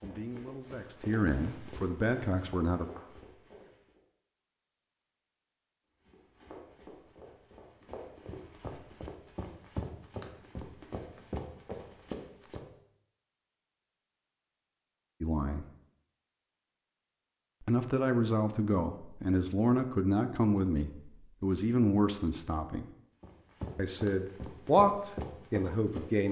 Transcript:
Being a little vexed herein, for the Badcocks were not line. Enough that I resolved to go, and as Lorna could not come with me, it was even worse than stopping. I said, walked, in the hope of gaining